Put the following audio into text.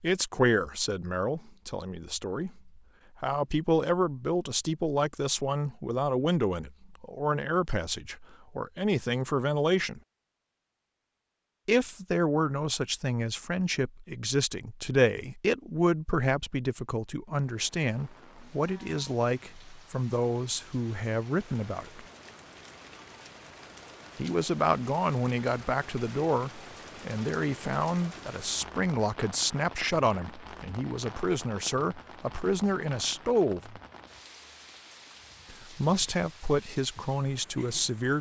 "It's queer," said Merrill, telling me the story, "how people ever built a steeple like this one without a window in it, or an air passage, or anything for ventilation." If there were no such thing as friendship existing today, it would perhaps be difficult to understand what it is like from those who have written about it. He was about gone when he got back to the door, and there he found that a spring lock had snapped shut on him, and he was a prisoner, sir, a prisoner in a stove. Must have put his cronies to a severe